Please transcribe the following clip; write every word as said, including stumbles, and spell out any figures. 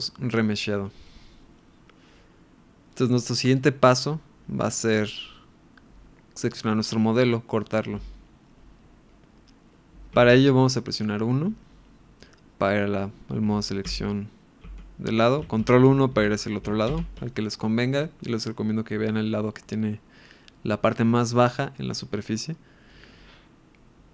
remeshado. Entonces nuestro siguiente paso va a ser seleccionar nuestro modelo, cortarlo. Para ello vamos a presionar uno para ir a la, al modo selección del lado, control uno para ir hacia el otro lado, al que les convenga. Yo les recomiendo que vean el lado que tiene la parte más baja en la superficie.